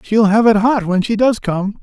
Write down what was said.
She'll have it hot when she does come.